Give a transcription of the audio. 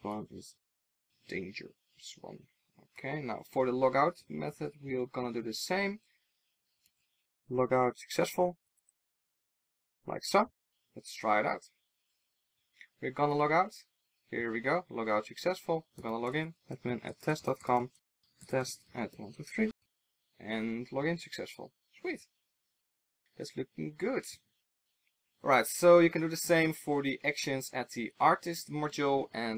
one is dangerous one. Okay, now for the logout method, we're gonna do the same. Logout successful, like so. Let's try it out. We're gonna log out. Here we go, logout successful. We're gonna log in, admin@test.com, test@123, and login successful. Sweet. That's looking good. Alright, so you can do the same for the actions at the artist module, and